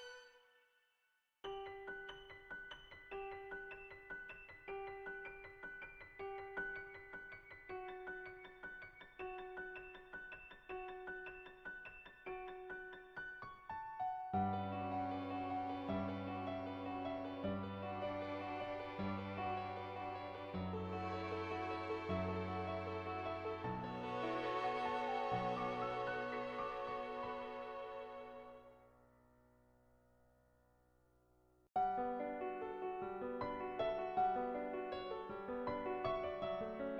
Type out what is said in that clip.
(no speech)